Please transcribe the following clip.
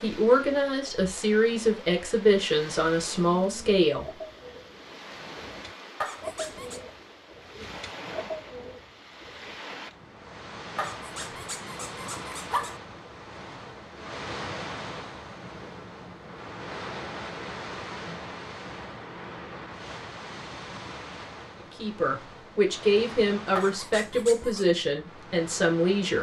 He organized a series of exhibitions on a small scale. Keeper, which gave him a respectable position and some leisure.